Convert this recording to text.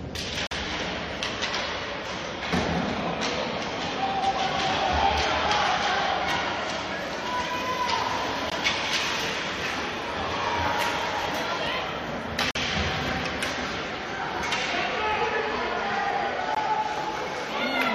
(no speech)